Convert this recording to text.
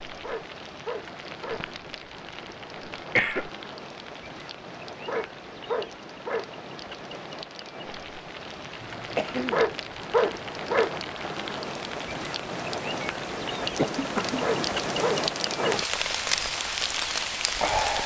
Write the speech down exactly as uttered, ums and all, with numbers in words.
(no speech)